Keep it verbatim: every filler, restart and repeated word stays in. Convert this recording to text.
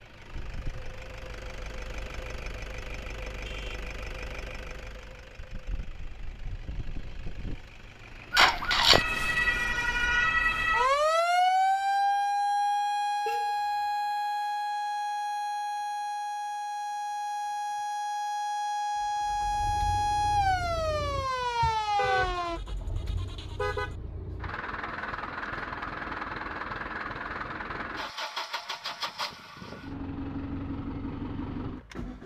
(no speech)